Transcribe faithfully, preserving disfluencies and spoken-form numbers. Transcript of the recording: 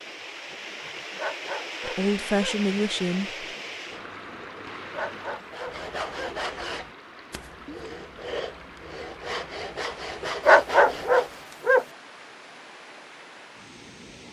Old-fashioned English inn.